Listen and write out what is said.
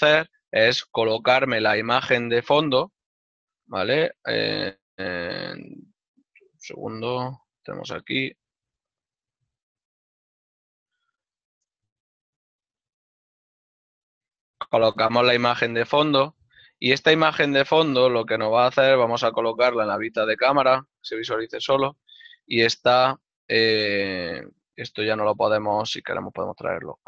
hacer es colocarme la imagen de fondo, ¿vale? Un segundo, tenemos aquí. Colocamos la imagen de fondo y esta imagen de fondo lo que nos va a hacer, vamos a colocarla en la vista de cámara, que se visualice solo, y esto ya no lo podemos, si queremos podemos traerlo